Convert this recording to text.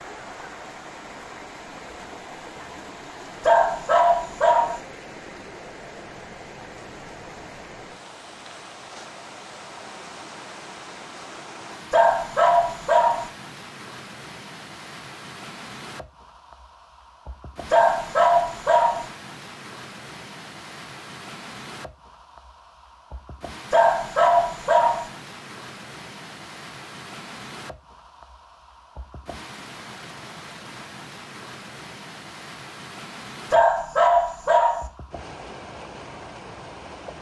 (no speech)